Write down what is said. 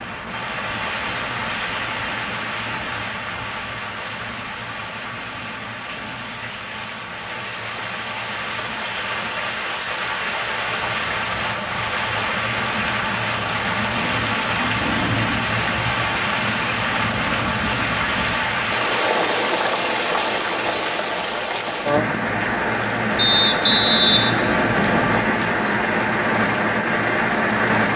(no speech)